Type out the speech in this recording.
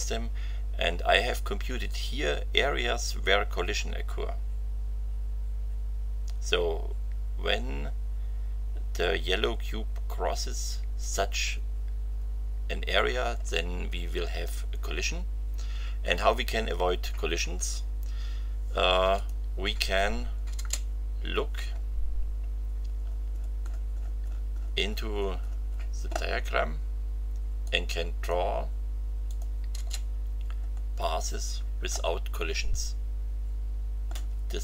them, and I have computed here areas where collision occur. So when the yellow cube crosses such an area, then we will have a collision. And how we can avoid collisions? We can look into the diagram and can draw paths without collisions.